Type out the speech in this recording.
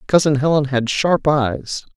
Cousin Helen had sharp eyes.